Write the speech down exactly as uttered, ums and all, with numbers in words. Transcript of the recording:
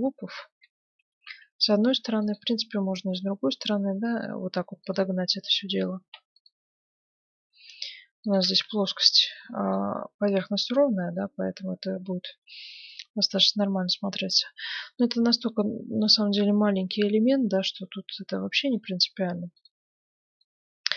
лупов. С одной стороны, в принципе, можно и с другой стороны, да, вот так вот подогнать это все дело. У нас здесь плоскость, поверхность ровная, да, поэтому это будет достаточно нормально смотреться. Но это настолько, на самом деле, маленький элемент, да, что тут это вообще не принципиально.